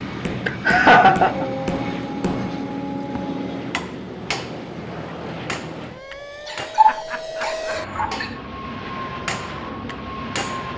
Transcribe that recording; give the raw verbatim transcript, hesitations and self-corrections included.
(no speech)